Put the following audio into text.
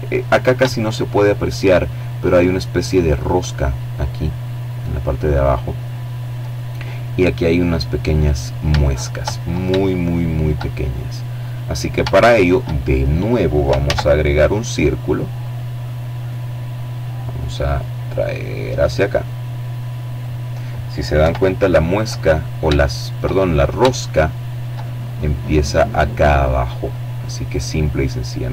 Acá casi no se puede apreciar, pero hay una especie de rosca aquí en la parte de abajo, y aquí hay unas pequeñas muescas muy pequeñas. Así que para ello de nuevo vamos a agregar un círculo, vamos a traer hacia acá. Si se dan cuenta, la muesca la rosca empieza acá abajo, así que simple y sencillamente